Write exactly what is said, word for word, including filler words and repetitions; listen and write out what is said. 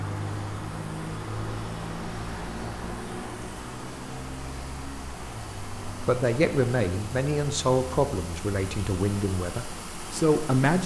But there yet remain many unsolved problems relating to wind and weather. So imagine